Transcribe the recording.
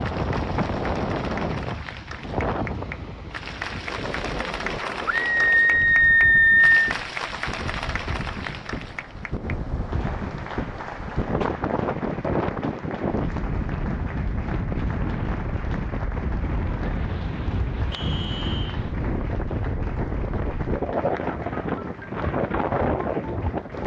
(no speech)